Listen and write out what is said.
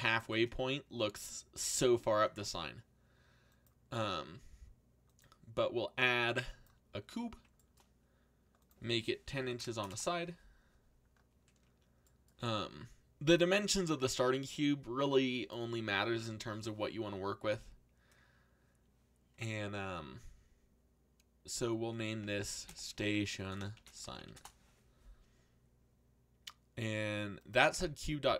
halfway point looks so far up the sign. But we'll add a cube, make it 10 inches on the side. The dimensions of the starting cube really only matters in terms of what you want to work with. And so we'll name this station sign. And that said cube.jpg.